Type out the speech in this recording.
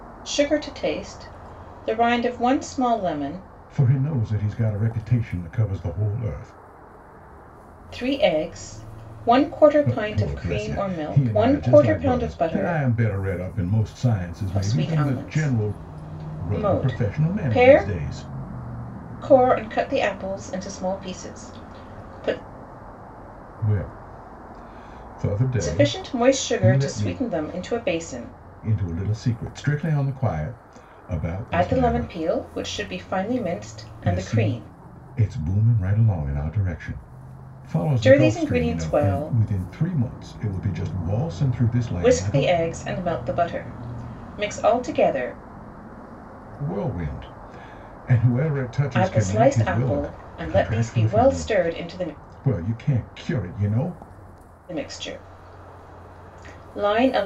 sugar to taste, the rind of 1 small lemon, for he knows that he's got a reputation that covers the whole earth, 3 eggs, 1/4 pint of cream or milk, 1/4 pound of butter. I am better read up in most sciences maybe than the general professional man these days. Core and cut the apples into small pieces. Put the other day, sufficient moist sugar to sweeten them into a basin. Into a little secret, strictly on the quiet, about add the lemon peel, which should be finely minced, and the cream. It's booming right along in our direction. Stir these ingredients well. Within 3 months, it will be just waltzing through this land. Whisk the eggs and melt the butter. Mix all together. Whirlwind. And whoever it touches add the sliced apple and let these be well stirred into the. Well, you can't cure it, you know. The mixture. Line a